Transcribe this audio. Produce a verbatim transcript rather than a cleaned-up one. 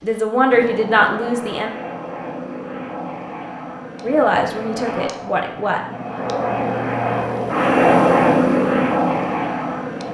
It is a wonder he did not lose the em- realized where he took it. What? What?